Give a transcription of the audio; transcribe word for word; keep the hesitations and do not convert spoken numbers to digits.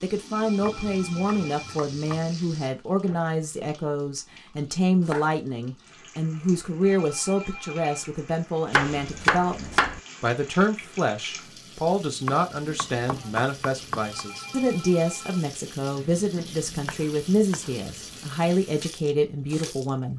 They could find no praise warm enough for the man who had organized the echoes and tamed the lightning, and whose career was so picturesque with eventful and romantic development. By the term flesh, Paul does not understand manifest vices. President Diaz of Mexico visited this country with Missus Diaz, a highly educated and beautiful woman.